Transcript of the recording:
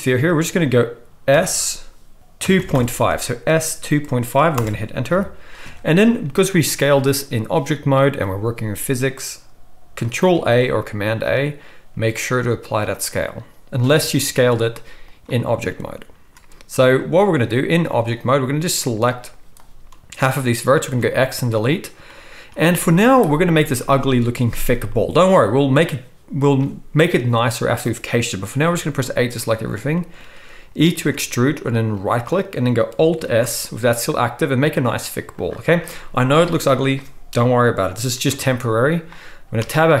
sphere here, we're just going to go S2.5. So S2.5, we're going to hit enter. And then because we scaled this in object mode and we're working with physics, Control A or Command A, make sure to apply that scale, unless you scaled it in object mode. So what we're going to do in object mode, we're going to just select half of these verts. We're going to go X and delete. And for now, we're going to make this ugly looking thick ball. Don't worry, we'll make it nicer after we've cached it. But for now, we're just going to press A to select everything. E to extrude, and then right click, and then go Alt S with that still active, and make a nice thick ball, okay? I know it looks ugly, don't worry about it. This is just temporary. I'm going to tab